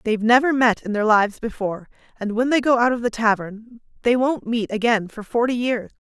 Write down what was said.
They've never met in their lives before, and when they go out of the tavern, they won't meet again for 40 years.